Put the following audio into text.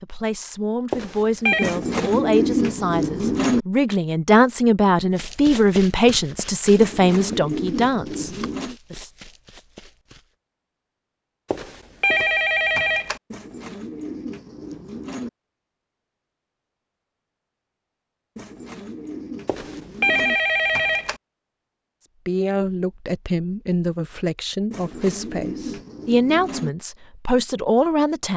The place swarmed with boys and girls of all ages and sizes, wriggling and dancing about in a fever of impatience to see the famous donkey dance. Pierre looked at him in the reflection of his face. The announcements, posted all around the town,